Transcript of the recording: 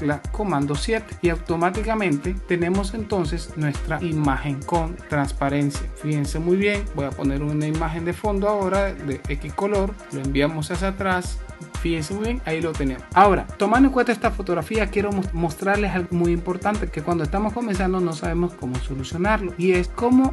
comando 7 y automáticamente tenemos entonces nuestra imagen con transparencia. Fíjense muy bien, voy a poner una imagen de fondo ahora de X color, lo enviamos hacia atrás. Fíjense muy bien, ahí lo tenemos. Ahora, tomando en cuenta esta fotografía, quiero mostrarles algo muy importante que cuando estamos comenzando no sabemos cómo solucionarlo, y es cómo